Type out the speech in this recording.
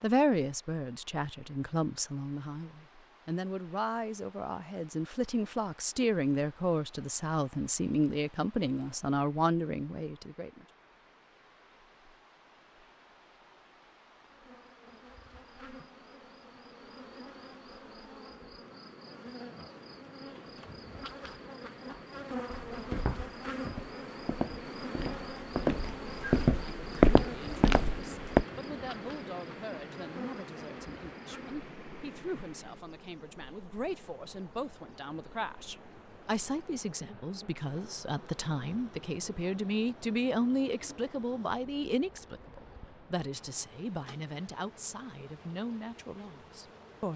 The various birds chattered in clumps along the highway, and then would rise over our heads in flitting flocks, steering their course to the south and seemingly accompanying us on our wandering way to the great metropolis. But with that bulldog courage that never deserts an Englishman, he threw himself on the Cambridge man with great force, and both went down with a crash. I cite these examples because, at the time, the case appeared to me to be only explicable by the inexplicable. That is to say, by an event outside of known natural laws.